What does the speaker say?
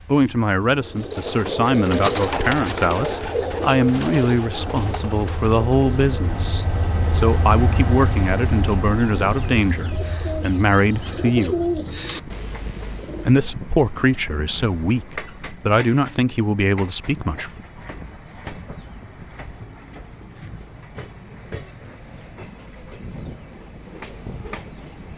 Owing to my reticence to Sir Simon about your parents, Alice, I am really responsible for the whole business. So I will keep working at it until Bernard is out of danger and married to you. And this poor creature is so weak that I do not think he will be able to speak much.